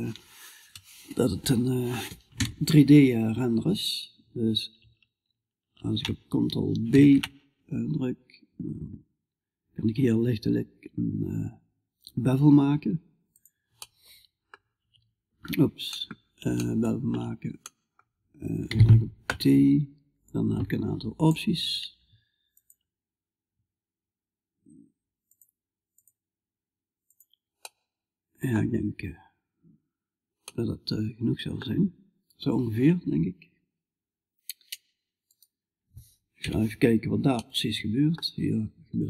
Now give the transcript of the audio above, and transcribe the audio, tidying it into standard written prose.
dat het een 3D render is. Dus als ik op Ctrl-B druk, kan ik hier lichtelijk een bevel maken. Oeps, bevel maken. Druk op T, dan heb ik een aantal opties. Ja, ik denk dat het genoeg zal zijn. Zo ongeveer, denk ik. Ik ga even kijken wat daar precies gebeurt. Hier gebeurt